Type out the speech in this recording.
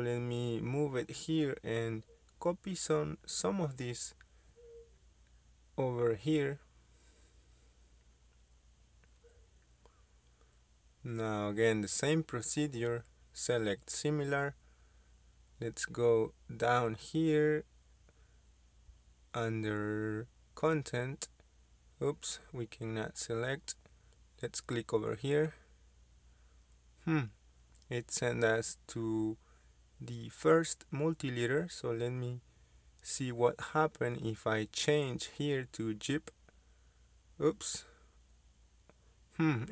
Let me move it here and copy some of this over here. Now again the same procedure, select similar, let's go down here under content. Oops, we cannot select. Let's click over here. It sent us to the first multi-leader, so let me see what happened if I change here to Jeep. Oops.